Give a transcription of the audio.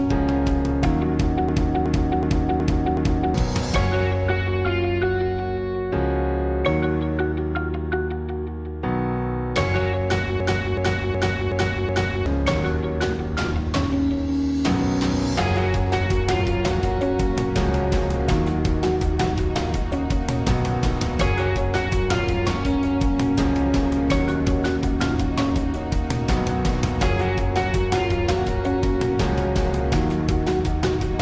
(no speech)